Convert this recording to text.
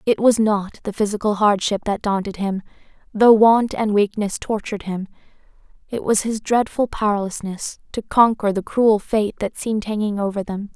It was not the physical hardship that daunted him, though want and weakness tortured him. It was his dreadful powerlessness to conquer the cruel fate that seemed hanging over them.